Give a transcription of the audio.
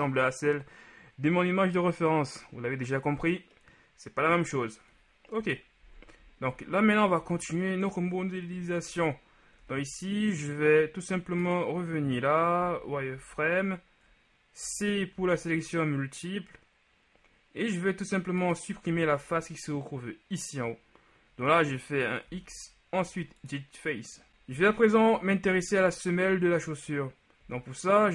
ressemble à celle de mon image de référence. Vous l'avez déjà compris, c'est pas la même chose. Ok. Donc là maintenant on va continuer notre modélisation. Donc ici je vais tout simplement revenir là, wireframe, C pour la sélection multiple. Et je vais tout simplement supprimer la face qui se retrouve ici en haut. Donc là j'ai fait un X, ensuite edit face. Je vais à présent m'intéresser à la semelle de la chaussure. Donc pour ça,